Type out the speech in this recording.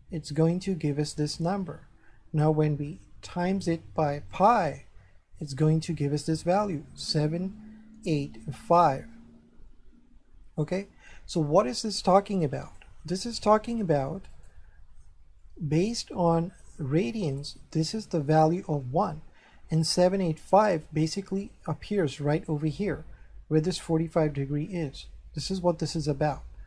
it's going to give us this number. Now when we times it by pi, it's going to give us this value, 785. Okay, so what is this talking about? This is talking about, based on radians, this is the value of 1, and 785 basically appears right over here where this 45 degree is. This is what this is about.